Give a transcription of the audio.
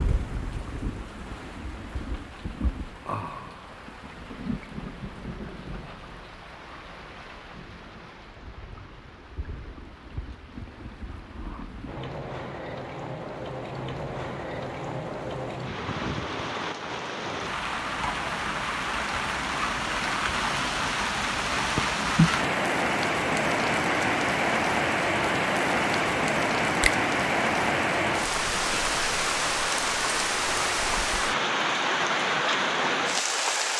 (no speech)